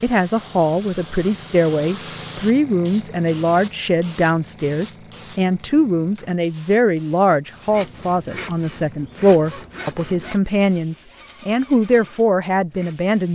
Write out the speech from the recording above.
It has a hall with a pretty stairway, 3 rooms and a large shed downstairs, and 2 rooms and a very large hall closet on the 2nd floor, up with his companions, and who therefore had been abandoned